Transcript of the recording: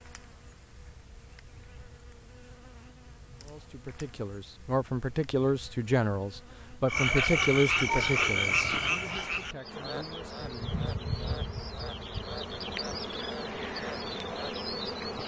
Generals to particulars, nor from particulars to generals, but from particulars to particulars. Under his protection, numerous